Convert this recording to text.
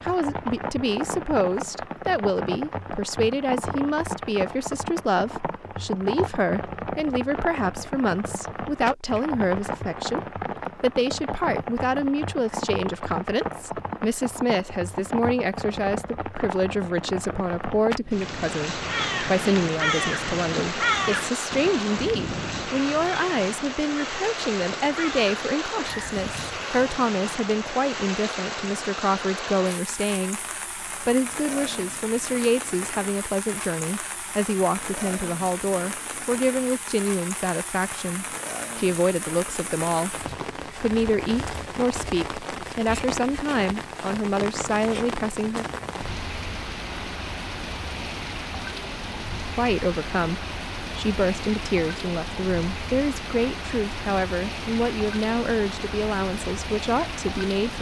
How is it to be supposed that Willoughby, persuaded as he must be of your sister's love, should leave her, and leave her perhaps for months, without telling her of his affection? That they should part without a mutual exchange of confidence? Mrs. Smith has this morning exercised the privilege of riches upon a poor dependent cousin, by sending me on business to London. This is strange indeed, when your eyes have been reproaching them every day for incautiousness. Sir Thomas had been quite indifferent to Mr. Crawford's going or staying, but his good wishes for Mr. Yates's having a pleasant journey, as he walked with him to the hall door, were given with genuine satisfaction. She avoided the looks of them all, could neither eat nor speak, and after some time, on her mother silently pressing her, quite overcome, she burst into tears and left the room. There is great truth, however, in what you have now urged of the allowances which ought to be made for